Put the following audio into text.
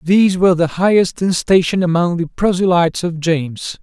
These were the highest in station among the proselytes of James.